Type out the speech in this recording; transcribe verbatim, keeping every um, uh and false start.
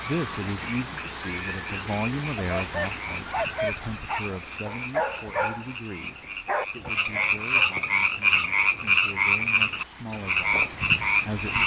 This, it is easy to see that if the volume of air at that point at a temperature of seventy or eighty degrees, it would be very hot and condense into a very much smaller volume, as it